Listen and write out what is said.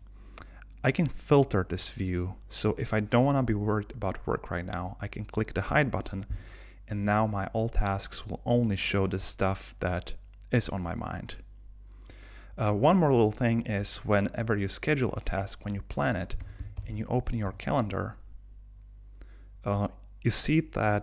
I can filter this view. So if I don't want to be worried about work right now, I can click the hide button, and now my all tasks will only show the stuff that is on my mind. One more little thing is whenever you schedule a task, when you plan it and you open your calendar, you see that